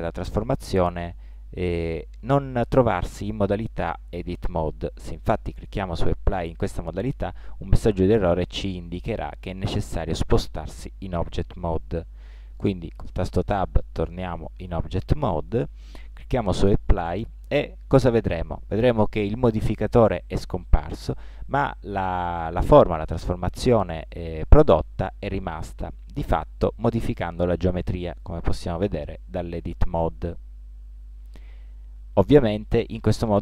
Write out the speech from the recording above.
la trasformazione e non trovarsi in modalità Edit Mode. Se infatti clicchiamo su Apply in questa modalità, un messaggio di errore ci indicherà che è necessario spostarsi in Object Mode. Quindi col tasto Tab torniamo in Object Mode, clicchiamo su Apply e cosa vedremo? Vedremo che il modificatore è scomparso, ma la forma, la trasformazione prodotta è rimasta, di fatto modificando la geometria, come possiamo vedere dall'Edit Mode. Ovviamente in questo modo